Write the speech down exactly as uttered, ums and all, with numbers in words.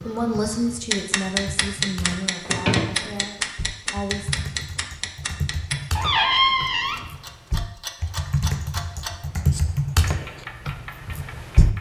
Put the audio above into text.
One listens to its never ceasing murmur of loud air, always.